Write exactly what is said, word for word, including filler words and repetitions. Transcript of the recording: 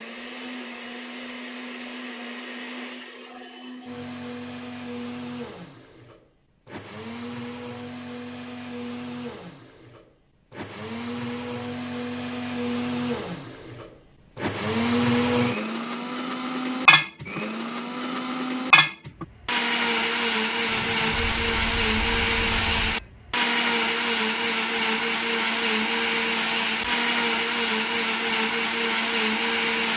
(no speech)